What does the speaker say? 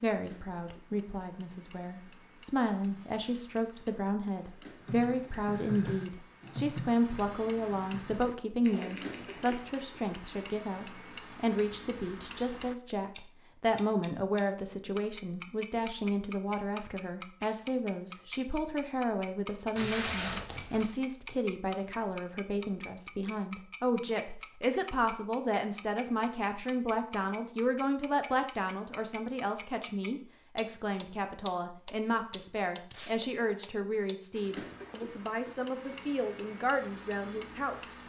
"Very proud," replied Mrs. Ware, smiling as she stroked the brown head, "very proud indeed." She swam pluckily along, the boat keeping near, lest her strength should give out, and reached the beach just as Jack, that moment aware of the situation, was dashing into the water after her. As they rose, she pulled her hair away with a sudden motion, and seized Kitty by the collar of her bathing dress behind. "Oh, Gyp, is it possible that instead of my capturing Black Donald, you are going to let Black Donald or somebody else catch me?" exclaimed Capitola, in mock despair, as she urged her wearied steed. "To buy some of the fields and gardens round his house.